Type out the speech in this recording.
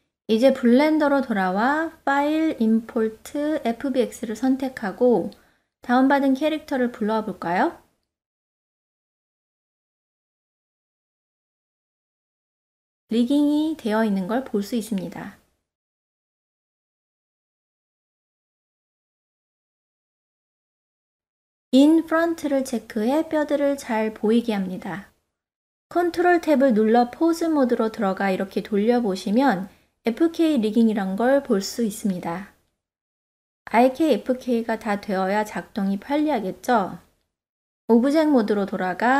이제 블렌더로 돌아와 파일, 임포트, FBX를 선택하고 다운받은 캐릭터를 불러와 볼까요? 리깅이 되어 있는 걸 볼 수 있습니다. In front를 체크해 뼈들을 잘 보이게 합니다. 컨트롤 탭을 눌러 포즈 모드로 들어가 이렇게 돌려보시면 FK 리깅이란 걸 볼 수 있습니다. IK, FK가 다 되어야 작동이 편리하겠죠? 오브젝트 모드로 돌아가